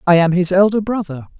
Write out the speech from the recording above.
I am his elder brother.